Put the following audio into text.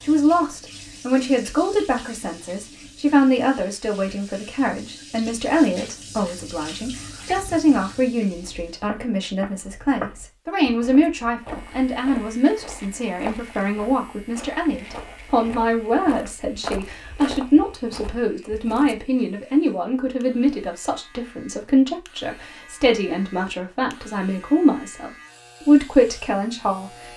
She was lost, and when she had scolded back her senses, she found the others still waiting for the carriage, and Mr. Elliot, always obliging, just setting off for Union Street on a commission of Mrs. Clay's. The rain was a mere trifle, and Anne was most sincere in preferring a walk with Mr. Elliot. "On my word," said she, "I should not have supposed that my opinion of anyone could have admitted of such difference of conjecture, steady and matter-of-fact as I may call myself." Would quit Kellynch Hall,